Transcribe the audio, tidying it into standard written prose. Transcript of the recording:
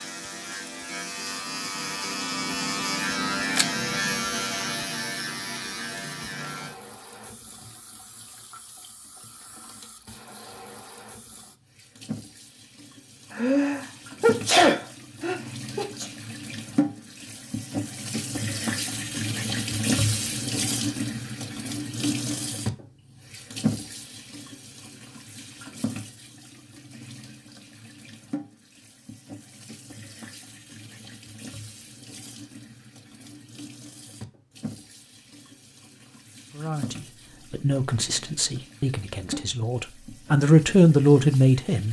Variety, but no consistency, leaguing against his Lord, and the return the Lord had made him